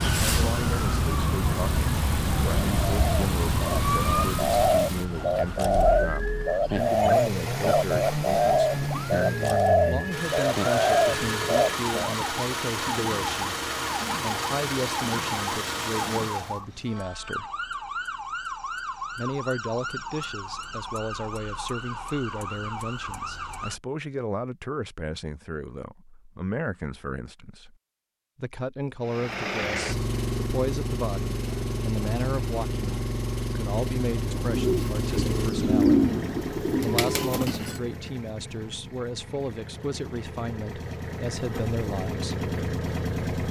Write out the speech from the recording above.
The estimation in which the great warrior held the tea master. Many of our delicate dishes, as well as our way of serving food, are their inventions. I suppose you get a lot of tourists passing through, though. Americans, for instance. The cut and color of the dress, the poise of the body, and the manner of walking could all be made expressions of artistic personality. The last moments of the great tea masters were as full of exquisite refinement as had been their lives.